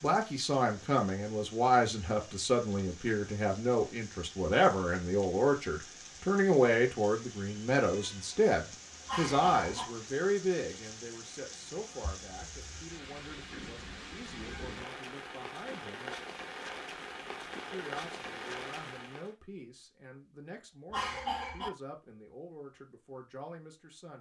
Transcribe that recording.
Blackie saw him coming and was wise enough to suddenly appear to have no interest whatever in the old orchard, turning away toward the green meadows instead. His eyes were very big, and they were set so far back that Peter wondered if it wasn't easier for him to look behind him. Curiosity allowed him no peace, and the next morning he was up in the old orchard before jolly Mr. Sun